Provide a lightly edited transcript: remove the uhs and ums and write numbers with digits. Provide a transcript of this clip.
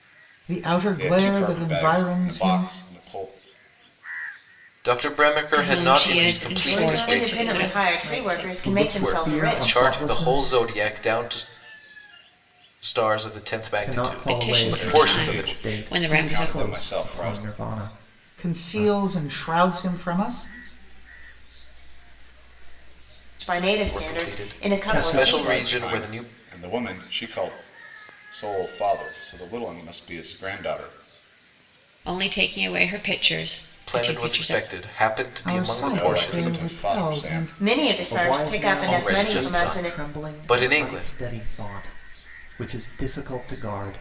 The outer glare that environs him. Dr. Bremiker had not in his complete mistake. Independently hired free workers can make themselves rich. Chart the whole zodiac down to stars of the 10th magnitude. Petitions portions of it. When the rapids are closed. Nirvana conceals and shrouds him from us. By native standards, in a couple of special region where the new and the woman she called Soul Father, so the little one must be his granddaughter. Only taking away her pictures. Planet was expected, happened to be among the portions of my father, Sam. Many of the stars pick up enough money from us in it. But in England, steady thought, which is difficult to guard.